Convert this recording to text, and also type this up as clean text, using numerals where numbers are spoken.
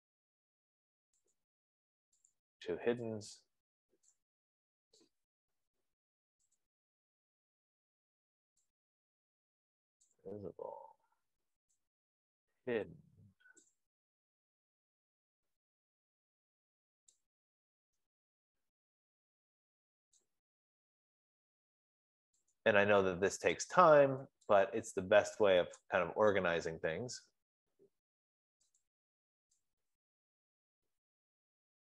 2 hiddens. Visible. Hidden. And I know that this takes time, but it's the best way of kind of organizing things.